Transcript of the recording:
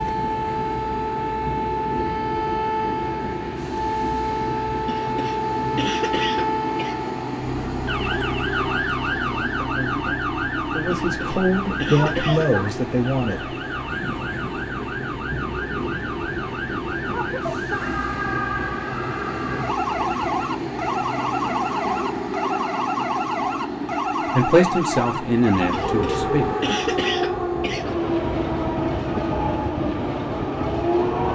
It was his cold, damp nose that they wanted. And placed himself in an attitude to speak.